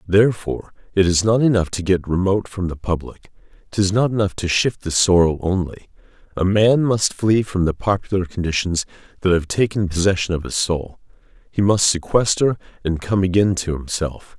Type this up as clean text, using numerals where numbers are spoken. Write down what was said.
Therefore, it is not enough to get remote from the public. 'Tis not enough to shift the sorrow only. A man must flee from the popular conditions that have taken possession of his soul. He must sequester and come again to himself.